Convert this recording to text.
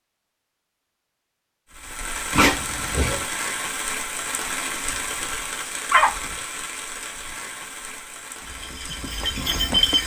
(no speech)